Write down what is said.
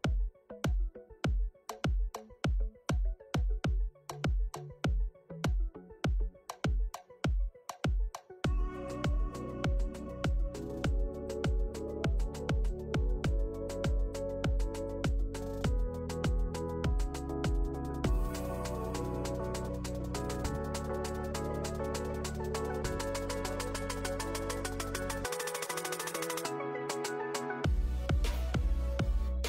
(no speech)